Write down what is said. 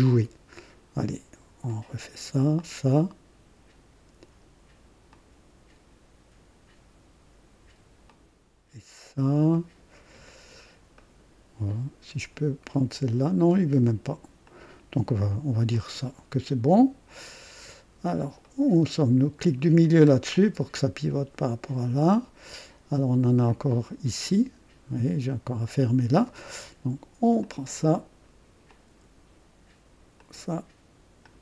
jouer. Allez, on refait ça, ça. Et ça. Voilà. Si je peux prendre celle-là. Non, il ne veut même pas. Donc on va dire ça, que c'est bon. Alors, on somme nos clics du milieu là-dessus pour que ça pivote par rapport à là. Alors, on en a encore ici. Vous voyez, j'ai encore à fermer là. Donc, on prend ça. Ça.